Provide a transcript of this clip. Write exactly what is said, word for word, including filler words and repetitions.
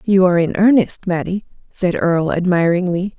"You are in earnest, Mattie," said Earl admiringly.